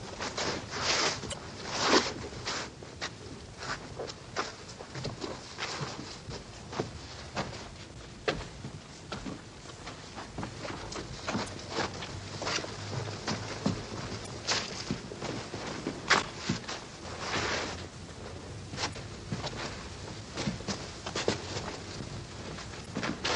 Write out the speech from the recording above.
(no speech)